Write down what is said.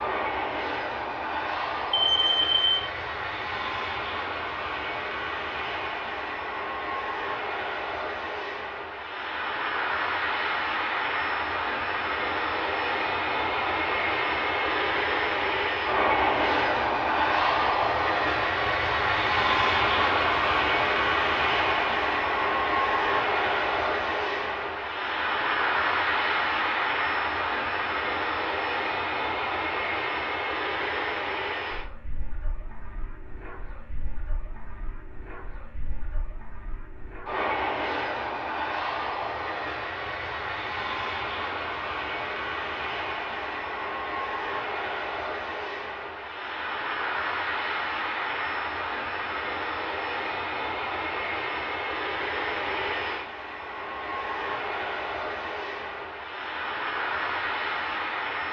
(no speech)